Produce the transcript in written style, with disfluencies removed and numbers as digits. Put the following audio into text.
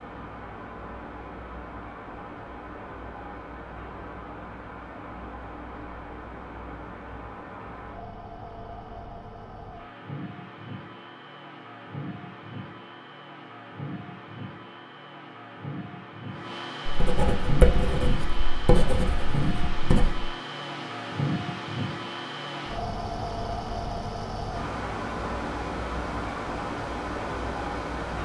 (no speech)